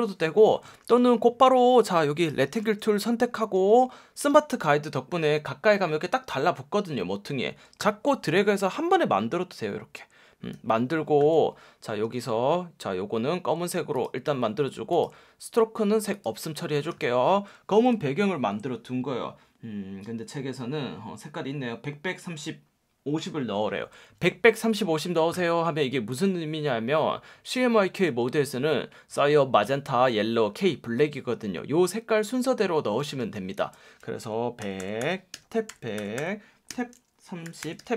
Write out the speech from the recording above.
도 되고, 또는 곧바로 자 여기 레티큘 툴 선택하고 스마트 가이드 덕분에 가까이 가면 이렇게 딱 달라붙거든요. 모퉁이에 잡고 드래그해서 한 번에 만들어도 돼요. 이렇게 만들고, 자 여기서 자 요거는 검은색으로 일단 만들어주고, 스트로크는 색 없음 처리해줄게요. 검은 배경을 만들어 둔 거예요. 근데 책에서는 색깔이 있네요. 50을 넣으래요. 50 넣으세요 하면 이게 무슨 의미냐면 CMYK 모드에서는 사이어, 마젠타, 옐로우, K, 블랙이거든요. 요 색깔 순서대로 넣으시면 됩니다. 그래서 100, 탭 100, 탭 30, 탭